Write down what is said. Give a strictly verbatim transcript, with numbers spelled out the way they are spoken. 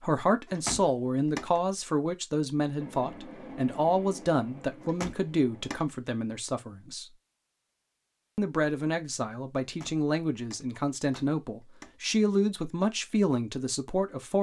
Her heart and soul were in the cause for which those men had fought, and all was done that woman could do to comfort them in their sufferings. In the bread of an exile by teaching languages in Constantinople, she alludes with much feeling to the support of foreign